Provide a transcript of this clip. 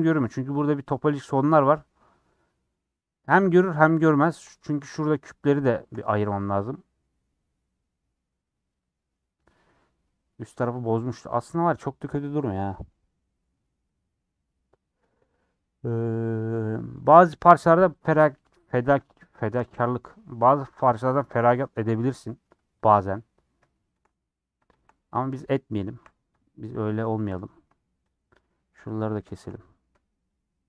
görür mü? Çünkü burada bir topolojik sorunlar var. Hem görür hem görmez. Çünkü şurada küpleri de bir ayırmam lazım. Üst tarafı bozmuştu. Aslında var çok da kötü durmuyor ya. Bazı parçalarda fedakarlık. Bazı parçalardan feragat edebilirsin. Bazen. Ama biz etmeyelim. Biz öyle olmayalım. Şunları da keselim.